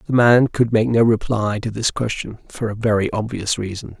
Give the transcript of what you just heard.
The man could make no reply to this question for a very obvious reason.